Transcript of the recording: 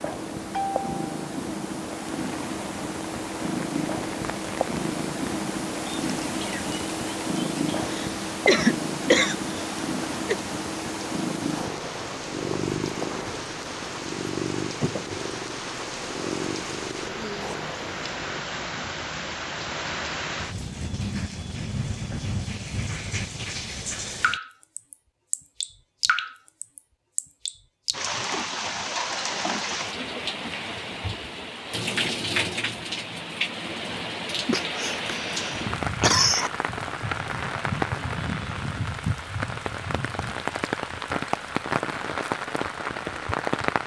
(no speech)